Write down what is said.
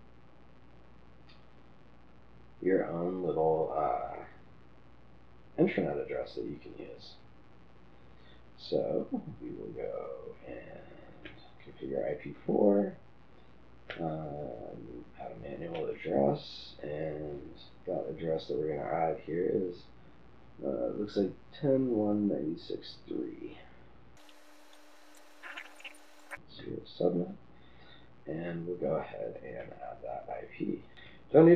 your own little intranet address that you can use. So we will go and configure IP4, add a manual address, and that address that we're going to add here is looks like 10.196.3. So subnet, and we'll go ahead and add that IP. Don't need